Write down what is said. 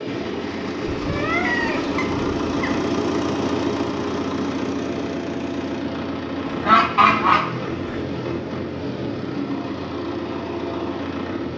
(no speech)